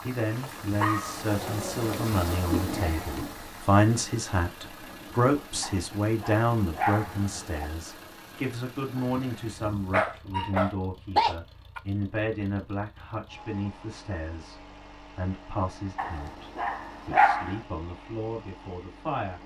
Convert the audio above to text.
He then lays certain silver money on the table, finds his hat, gropes his way down the broken stairs, gives a good morning to some rat-ridden doorkeeper in bed in a black hutch beneath the stairs, and passes out, who sleep on the floor before the fire.